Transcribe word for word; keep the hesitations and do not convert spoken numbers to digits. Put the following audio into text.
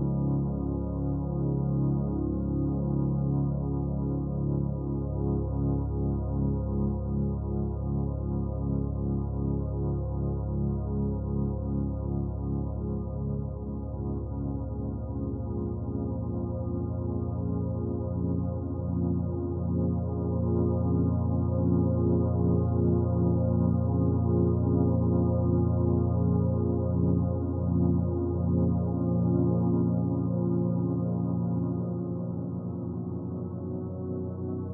(no speech)